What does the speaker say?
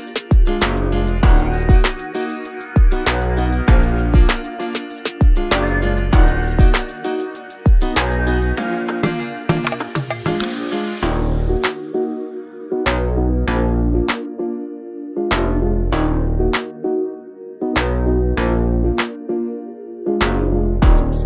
(no speech)